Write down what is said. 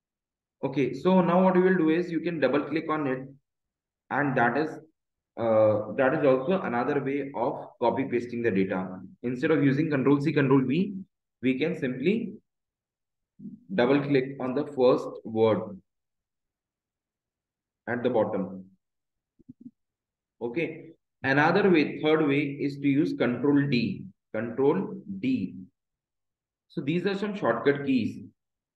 Okay, so now what you will do is you can double click on it, and that is also another way of copy pasting the data. Instead of using Ctrl+C, Ctrl+V, we can simply double click on the first word at the bottom. Okay, another way, third way, is to use Ctrl+D. Ctrl+D. So these are some shortcut keys.